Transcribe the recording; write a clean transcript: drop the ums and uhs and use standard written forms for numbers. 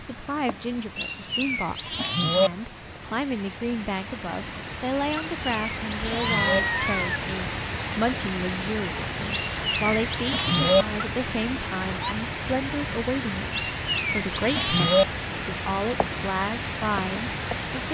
supply of gingerbread was soon bought, and, climbing the green bank above, they lay on the grass under a wild cherry tree, munching luxuriously, while they feasted their eyes at the same time on the splendors awaiting them; for the great tent, with all its flags flying, was the